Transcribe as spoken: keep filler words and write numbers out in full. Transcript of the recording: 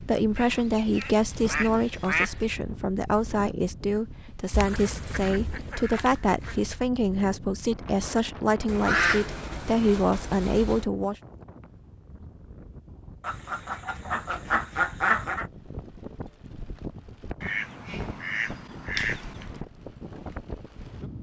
The impression that he gets his knowledge or suspicion from the outside is due, the scientists say, to the fact that his thinking has proceeded at such lightning-like speed that he was unable to watch